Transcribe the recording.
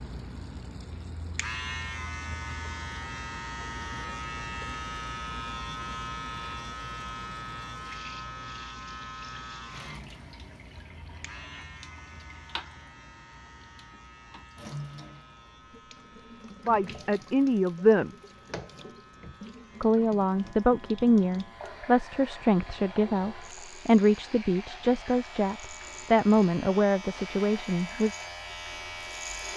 Bite at any of them. Pulley along, the boat keeping near, lest her strength should give out, and reached the beach just as Jack, that moment aware of the situation, was